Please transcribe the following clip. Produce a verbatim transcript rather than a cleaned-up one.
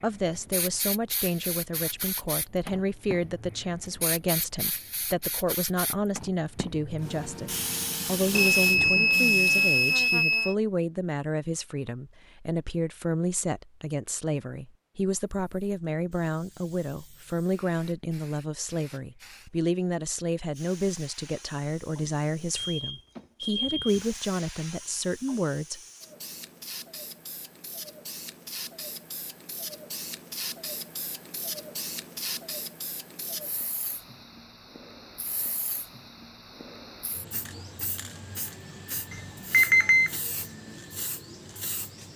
Of this, there was so much danger with a Richmond court that Henry feared that the chances were against him, that the court was not honest enough to do him justice. Although he was only twenty-three years of age, he had fully weighed the matter of his freedom, and appeared firmly set against slavery. He was the property of Mary Brown, a widow, firmly grounded in the love of slavery, believing that a slave had no business to get tired or desire his freedom. He had agreed with Jonathan that certain words